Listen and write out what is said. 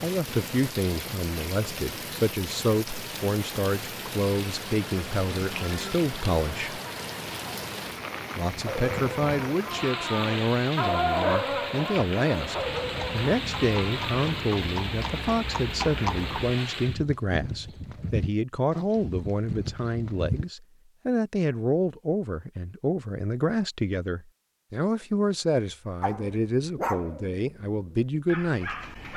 I left a few things unmolested, such as soap, cornstarch, cloves, baking powder, and stove polish. Lots of petrified wood chips lying around on the ark, and they'll last. The next day, Tom told me that the fox had suddenly plunged into the grass, that he had caught hold of one of its hind legs, and that they had rolled over and over in the grass together. Now, if you are satisfied that it is a cold day, I will bid you good night.